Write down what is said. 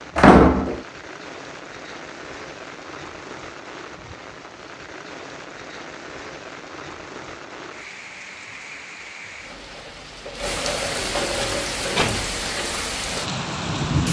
(no speech)